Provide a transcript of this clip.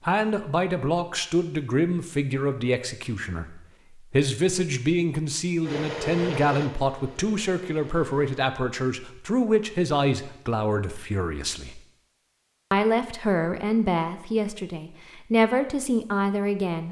and by the block stood the grim figure of the executioner, his visage being concealed in a 10-gallon pot with 2 circular perforated apertures through which his eyes glowered furiously. I left her and Bath yesterday, never to see either again.